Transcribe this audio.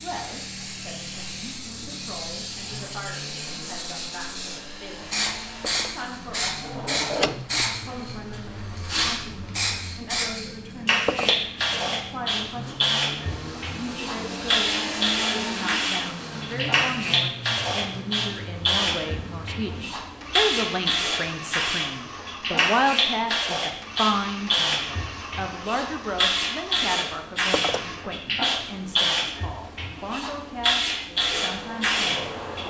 Well, said the Queen, the Troll and the Bargeman had done that sort of business. Time for us to go home. Home is where men like us are wanted most, and ever is the return of the day. Quiet and pleasant country. Nature very still. They had not been very far north, and neither in Norway nor Sweden. There the lynx reigned supreme. The wildcat is a fine animal, of larger growth than the cat of our familiar acquaintance in St. Paul. Barn door cat is sometimes tame,